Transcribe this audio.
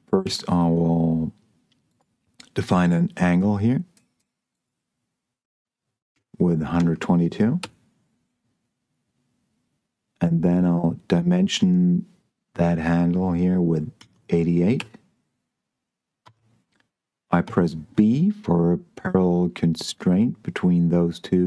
First, I will define an angle here with 122. And then I'll dimension that handle here with 88. I press B for a parallel constraint between those two